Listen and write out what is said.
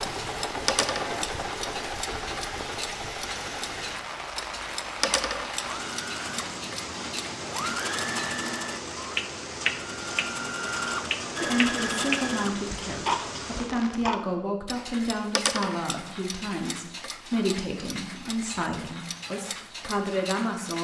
Capitan Tiago walked up and down the sala a few times, meditating and sighing. Was Padre Damaso